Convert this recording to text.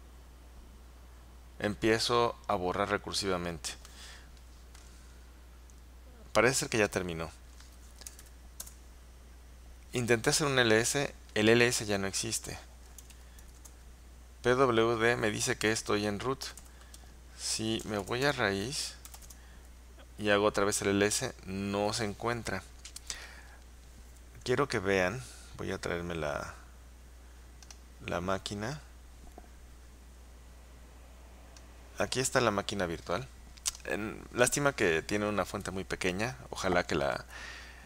empiezo a borrar recursivamente. Parece ser que ya terminó. Intenté hacer un ls, el ls ya no existe. pwd me dice que estoy en root. Si me voy a raíz y hago otra vez el ls, no se encuentra. Quiero que vean, voy a traerme la máquina. Aquí está la máquina virtual. Lástima que tiene una fuente muy pequeña. Ojalá que la